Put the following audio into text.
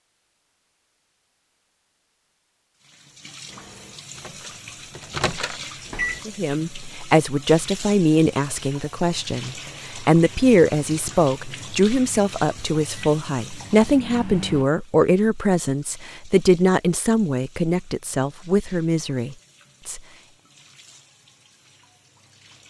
him as would justify me in asking the question, and the peer, as he spoke, drew himself up to his full height. Nothing happened to her or in her presence that did not in some way connect itself with her misery.